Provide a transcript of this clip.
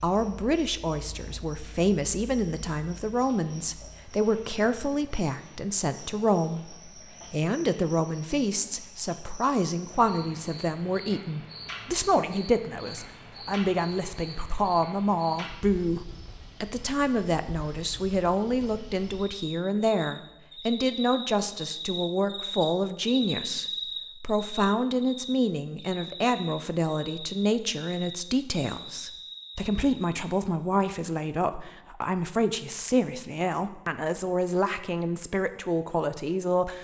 Our British oysters were famous even in the time of the Romans. They were carefully packed and sent to Rome, and at the Roman feasts surprising quantities of them were eaten. This morning he did notice, and began lisping, "Papa, Mamma, boo." At the time of that notice we had only looked into it here and there, and did no justice to a work full of genius, profound in its meaning, and of admirable fidelity to nature in its details. To complete my troubles, my wife is laid up. I'm afraid she is seriously ill. Manners, or is lacking in spiritual qualities, or